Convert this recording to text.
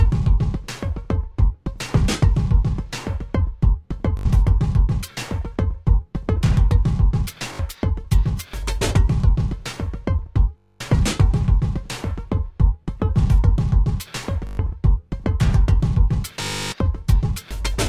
(no speech)